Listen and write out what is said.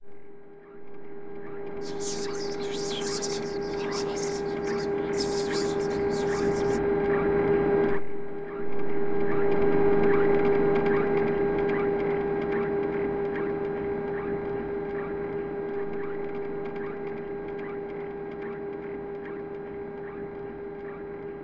(no speech)